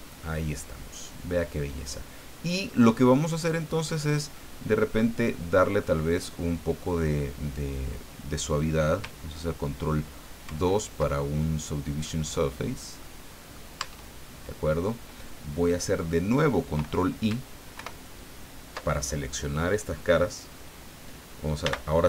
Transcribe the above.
Ahí estamos. Vea qué belleza. Y lo que vamos a hacer entonces es de repente darle tal vez un poco de suavidad. Vamos a hacer control 2 para un subdivision surface. ¿De acuerdo? Voy a hacer de nuevo control I para seleccionar estas caras. Vamos a ahora